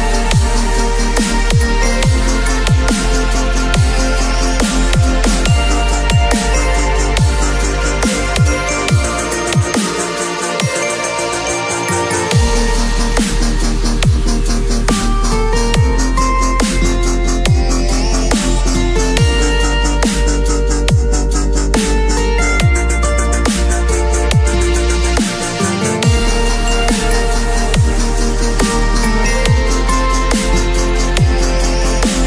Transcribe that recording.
(no speech)